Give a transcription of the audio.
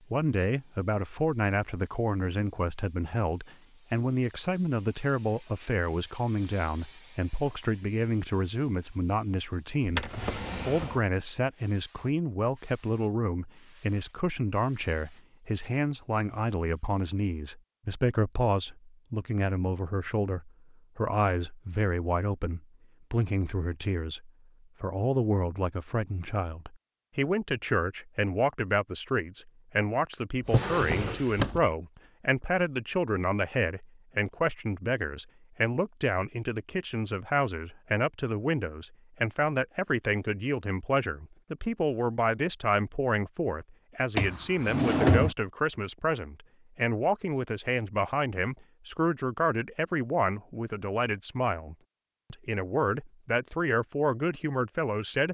One day, about a fortnight after the coroner's inquest had been held, and when the excitement of the terrible affair was calming down and Polk Street beginning to resume its monotonous routine, Old Grannis sat in his clean, well kept little room, in his cushioned armchair, his hands lying idly upon his knees. Miss Baker paused, looking at him over her shoulder, her eyes very wide open, blinking through her tears, for all the world like a frightened child. He went to church and walked about the streets, and watched the people hurrying to and fro, and patted the children on the head, and questioned beggars, and looked down into the kitchens of houses and up to the windows, and found that everything could yield him pleasure. The people were by this time pouring forth, as he had seen them with the ghost of Christmas present, and walking with his hands behind him, Scrooge regarded every one with a delighted smile. In a word, that 3 or 4 good-humored fellows said